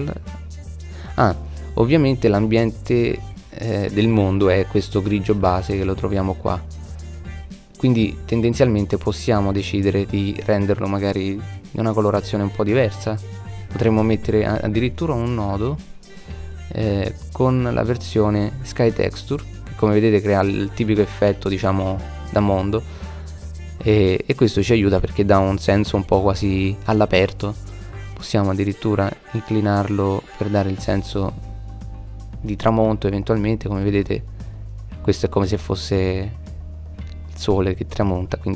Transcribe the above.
Ovviamente l'ambiente del mondo è questo grigio base che lo troviamo qua, quindi tendenzialmente possiamo decidere di renderlo magari di una colorazione un po' diversa. Potremmo mettere addirittura un nodo con la versione Sky Texture, che come vedete crea il tipico effetto, diciamo, da mondo, e questo ci aiuta perché dà un senso un po' quasi all'aperto. Possiamo addirittura inclinarlo per dare il senso di tramonto eventualmente. Come vedete, questo è come se fosse il sole che tramonta, quindi